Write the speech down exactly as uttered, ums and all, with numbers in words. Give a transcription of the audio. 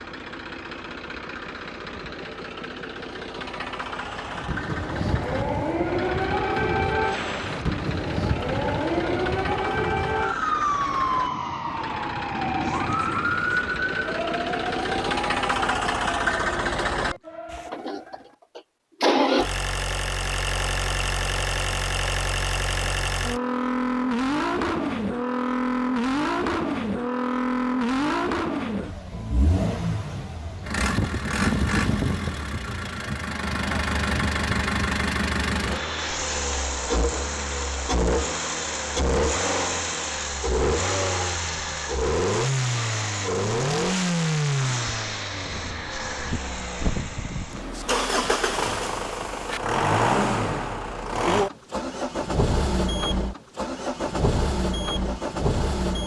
(no speech)